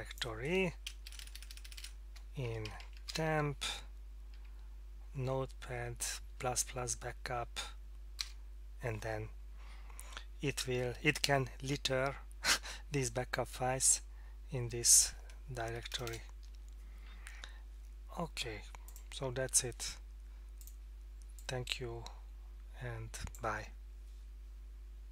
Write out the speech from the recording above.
directory in temp notepad ++ backup, and then it can litter these backup files in this directory. Okay, so that's it. Thank you and bye.